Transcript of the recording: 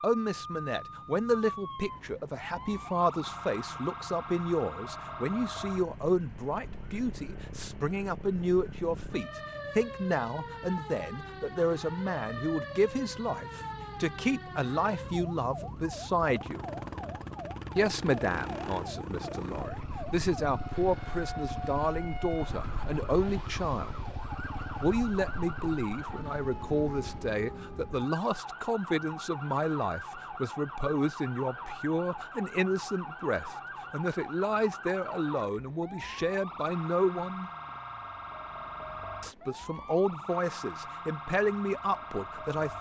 Oh, Miss Manette, when the little picture of a happy father's face looks up in yours, when you see your own bright beauty springing up anew at your feet, think now and then that there is a man who would give his life to keep a life you love beside you." "Yes, madame," answered Mr. Lorry. "This is our poor prisoner's darling daughter, and only child. Will you let me believe, when I recall this day, that the last confidence of my life was reposed in your pure and innocent breast, and that it lies there alone, and will be shared by no one? Whispers from old voices, impelling me upward, that I